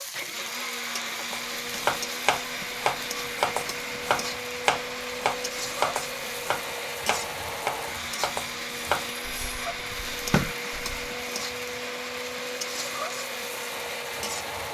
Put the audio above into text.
(no speech)